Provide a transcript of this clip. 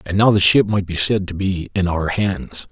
and now the ship might be said to be in our hands.